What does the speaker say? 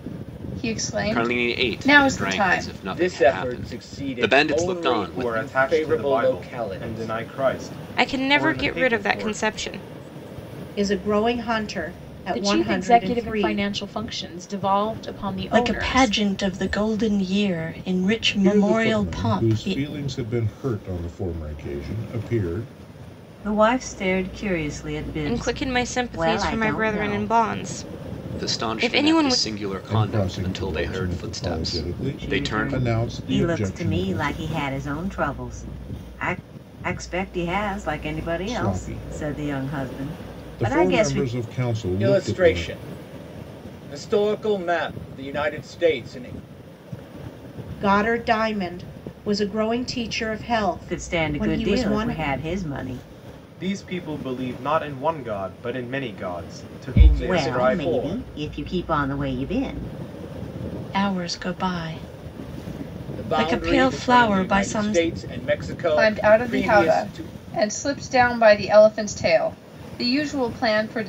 he exclaimed. Currently need 8. Now is the time. This effort succeeded. The bandits looked on. Who are attached to the Bible and deny Christ. I can never get rid of that conception. Is a growing hunter at 103. The chief executive and financial functions devolved upon the owners. Like a pageant of the golden year in rich memorial pomp. Whose feelings had been hurt on the former occasion appeared. The wife stared curiously at Bibbs. And quickened my sympathies for my brethren in bonds. If anyone was singular conduct until they heard footsteps, they turned. He looks to me like he had his own troubles. I expect he has, like anybody else, said the young husband. But I guess members of council illustration. Historical map of the United States in Goddard Diamond was a growing teacher of health. Could stand a good deal if we had his money. These people believe not in one God, but in many gods, to whom they strive for. Maybe, if you keep on the way you've been. Hours go by. Like a pale flower by some States and Mexico climbed out of the howdah and slips down by the elephant's tail. The usual plan for